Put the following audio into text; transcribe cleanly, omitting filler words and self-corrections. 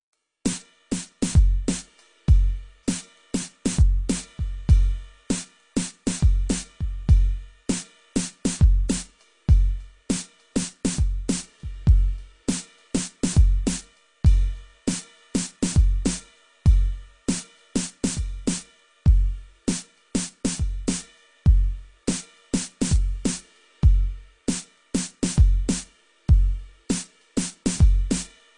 (no speech)